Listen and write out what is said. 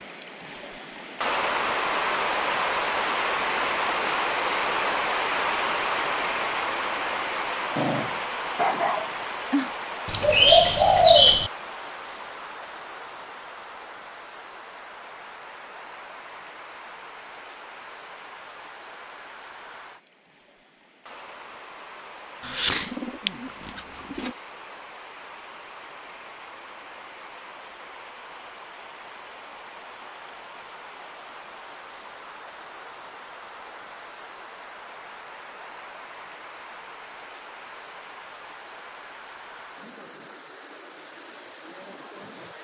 (no speech)